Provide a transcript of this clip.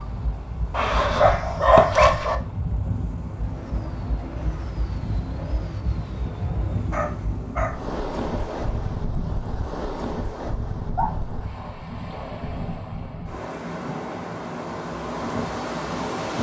(no speech)